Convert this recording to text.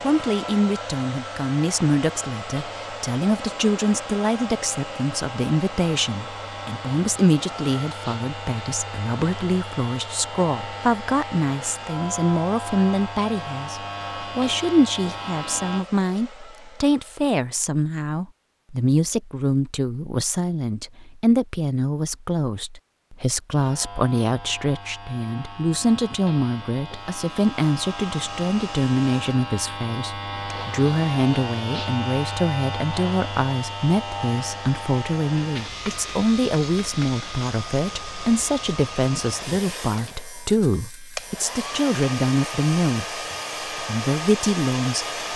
Promptly in return had come Miss Murdoch's letter telling of the children's delighted acceptance of the invitation, and almost immediately had followed Patty's elaborately flourished scrawl. "I've got nice things and more of 'em than Patty has. Why shouldn't she have some of mine? 'Tain't fair, somehow." The music room, too, was silent, and the piano was closed. His clasp on the outstretched hand loosened until Margaret, as if in answer to the stern determination of his face, drew her hand away and raised her head until her eyes met his unfalteringly. "It's only a wee small part of it, and such a defenseless little part, too. It's the children down at the mill. From their witty loans